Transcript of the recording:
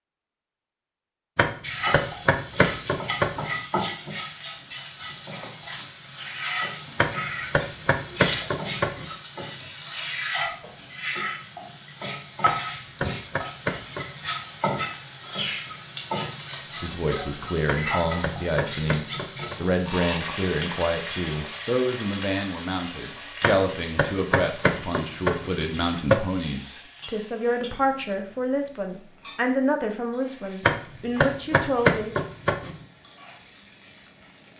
His voice was clear and calm to the eyes beneath. The red brand clear and quiet, too. Those in the van were mounted, galloping 2 abreast upon sure-footed mountain ponies. "'Tis of your departure for Lisbon, and another from Lisbon, in which you told me